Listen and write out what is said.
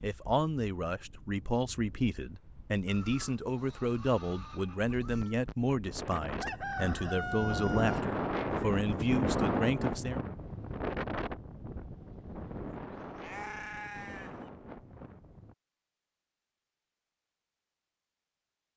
If on they rushed, repulse repeated, an indecent overthrow doubled would render them yet more despised, and to their foes a laughter, for in view stood rank of ceremony.